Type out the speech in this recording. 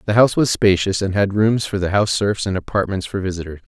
The house was spacious and had rooms for the house serfs and apartments for visitors.